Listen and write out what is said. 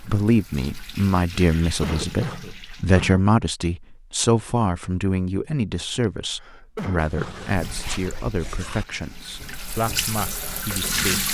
Believe me, my dear Miss Elizabeth, that your modesty, so far from doing you any disservice, rather adds to your other perfections. Black mask to his face.